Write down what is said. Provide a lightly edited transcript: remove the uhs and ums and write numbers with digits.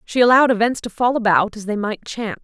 She allowed events to fall about as they might chance.